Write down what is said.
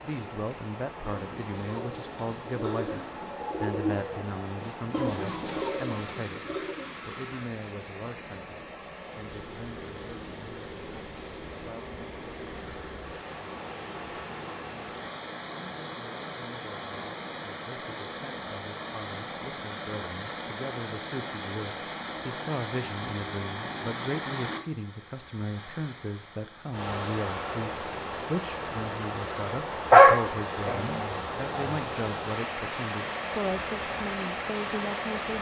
These dwelt in that part of Idumea which is called Gabalitis, and in that denominated from India, Amalekitis. For Idumea was a large country, and it together the fruits of the earth. He saw a vision in a dream, but greatly exceeding the customary appearances that come while we are asleep, which, when he was got up, he told his brethren, that they might judge what it portended. For I took commandment those who left me so